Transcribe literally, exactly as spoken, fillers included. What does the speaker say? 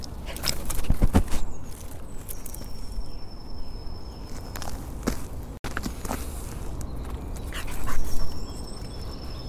(no speech)